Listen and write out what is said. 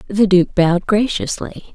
The Duke bowed graciously.